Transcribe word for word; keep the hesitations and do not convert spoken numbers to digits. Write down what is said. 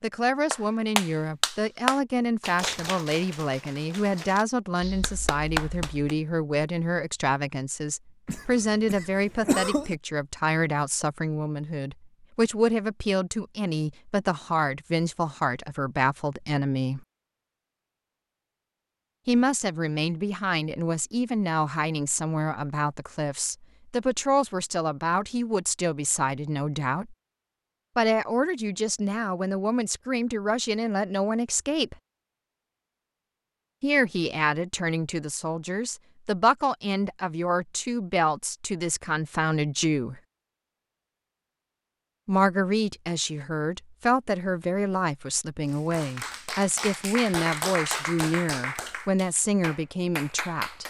The cleverest woman in Europe, the elegant and fashionable Lady Blakeney, who had dazzled London society with her beauty, her wit, and her extravagances, presented a very pathetic picture of tired-out, suffering womanhood, which would have appealed to any but the hard, vengeful heart of her baffled enemy. He must have remained behind and was even now hiding somewhere about the cliffs. The patrols were still about. He would still be sighted, no doubt. But I ordered you just now when the woman screamed to rush in and let no one escape. Here, he added, turning to the soldiers, the buckle end of your two belts to this confounded Jew. Marguerite, as she heard, felt that her very life was slipping away, as if when that voice drew nearer, when that singer became entrapped.